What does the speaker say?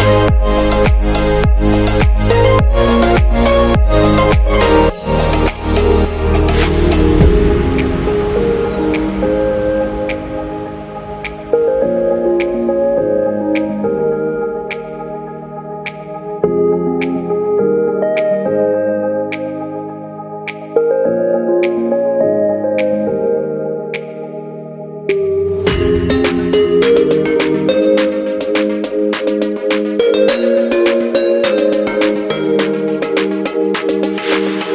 (no speech)